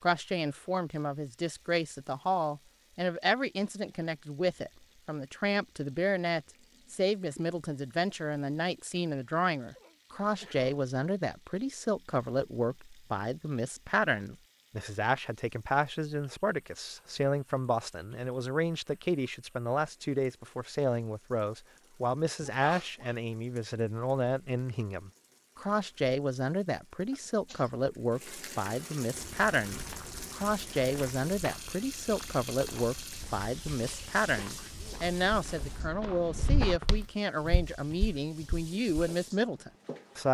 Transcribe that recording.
Grache informed him of his disgrace at the hall and of every incident connected with it, from the tramp to the baronet, save Miss Middleton's adventure and the night scene in the drawing-room. Crossjay was under that pretty silk coverlet worked by the Miss Patterns. Mrs. Ashe had taken passage in the Spartacus, sailing from Boston, and it was arranged that Katie should spend the last 2 days before sailing with Rose, while Mrs. Ashe and Amy visited an old aunt in Hingham. Crossjay was under that pretty silk coverlet worked by the Miss Patterns. Crossjay was under that pretty silk coverlet worked by the Miss Patterns. And now, said the Colonel, we'll see if we can't arrange a meeting between you and Miss Middleton.